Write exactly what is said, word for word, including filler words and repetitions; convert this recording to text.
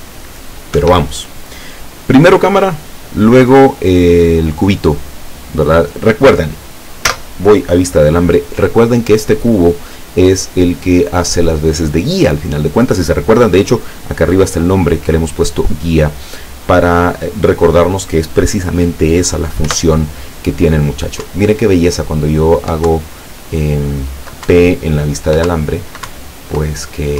Pero vamos. Primero cámara, luego eh, el cubito, ¿verdad? Recuerden, voy a vista del hambre, recuerden que este cubo es el que hace las veces de guía al final de cuentas. Si se recuerdan, de hecho, acá arriba está el nombre que le hemos puesto guía, para recordarnos que es precisamente esa la función que tiene el muchacho. Miren qué belleza cuando yo hago eh, P en la vista de alambre, pues que